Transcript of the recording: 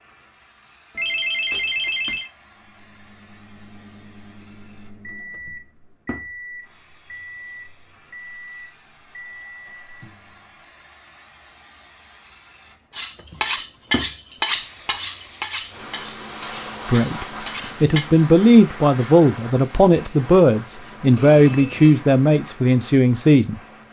Break. It has been believed by the vulgar that upon it the birds invariably choose their mates for the ensuing season,